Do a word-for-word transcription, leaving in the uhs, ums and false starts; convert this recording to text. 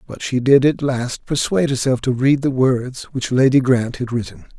but she did at last persuade herself to read the words which Lady Grant had written.